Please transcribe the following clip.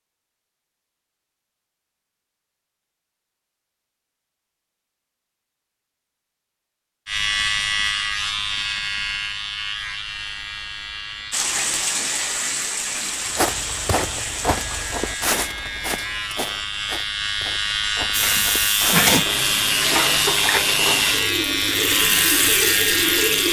(no speech)